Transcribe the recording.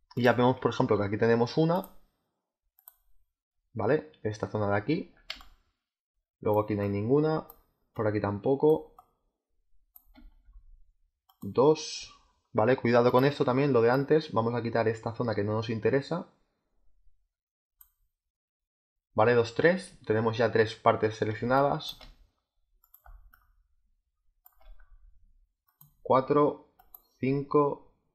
Y ya vemos, por ejemplo, que aquí tenemos una, ¿vale? Esta zona de aquí. Luego aquí no hay ninguna. Por aquí tampoco. 2. ¿Vale? Cuidado con esto también, lo de antes. Vamos a quitar esta zona que no nos interesa. ¿Vale? 2, 3. Tenemos ya 3 partes seleccionadas. 4, 5